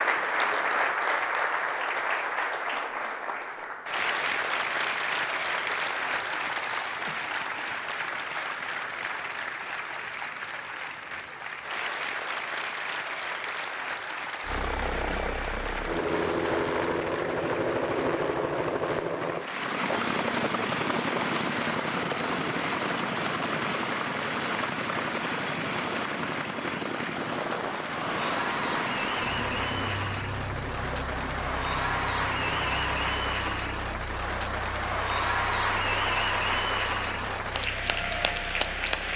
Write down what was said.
(no speech)